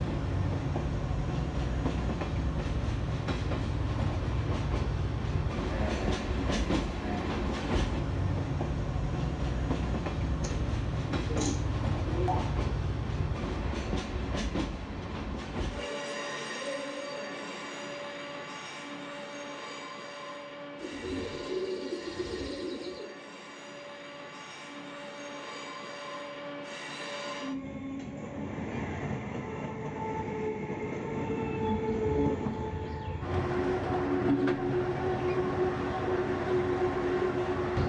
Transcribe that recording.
(no speech)